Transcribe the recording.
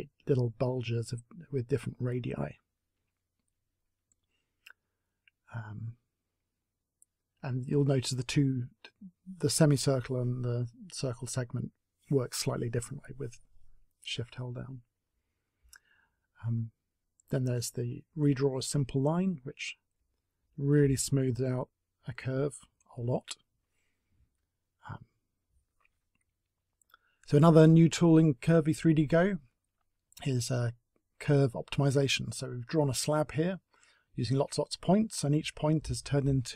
little bulges with different radii. And you'll notice the semicircle and the circle segment work slightly differently with shift held down. Then there's the redraw a simple line, which really smooths out a curve a lot. So another new tool in Curvy 3D Go is curve optimization. So we've drawn a slab here using lots of points, and each point is turned into